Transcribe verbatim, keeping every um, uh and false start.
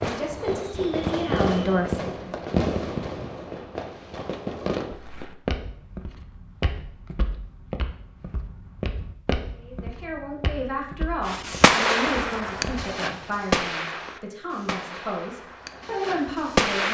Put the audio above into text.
Adjustments estimaria muito assim. Their hair won't wave after all. But the news won't attempt it like a fire brand. The Toms, I suppose. Though impossible